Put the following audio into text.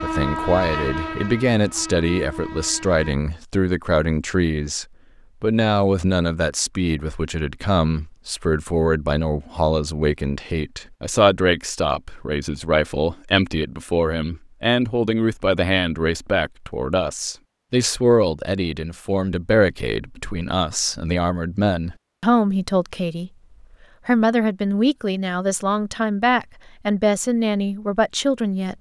The thing quieted. It began its steady, effortless striding through the crowding trees, but now with none of that speed with which it had come, spurred forward by Norhala's awakened hate. I saw Drake stop, raise his rifle, empty it before him, and, holding Ruth by the hand, race back toward us. They swirled, eddied, and formed a barricade between us and the armored men. Home, he told Katie. Her mother had been weakly now this long time back, and Bess and Nanny were but children yet.